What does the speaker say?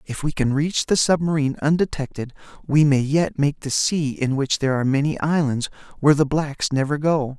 If we can reach the submarine undetected, we may yet make the sea in which there are many islands where the blacks never go.